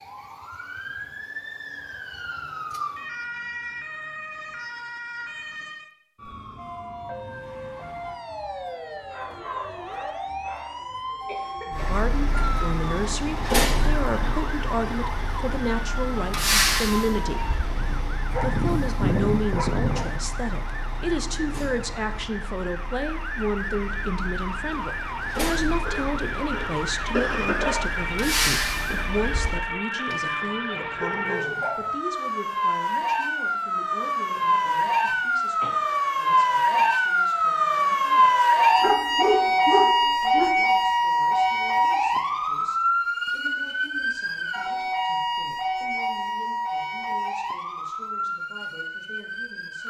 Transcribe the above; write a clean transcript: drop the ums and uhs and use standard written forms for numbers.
Garden or in the nursery, they are a potent argument for the natural right of femininity. The film is by no means ultra aesthetic. It is 2/3 action photo play, 1/3 intimate and friendly. There is enough talent in any place to make an artistic revolution if once that region is aflame with a common vision. But these would require much more than the ordinary intellectual thesis work.